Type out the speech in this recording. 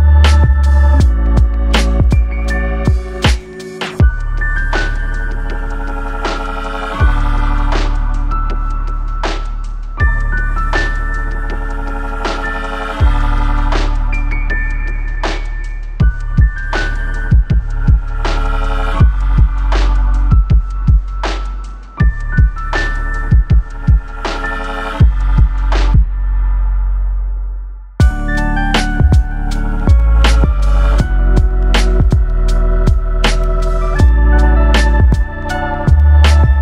(no speech)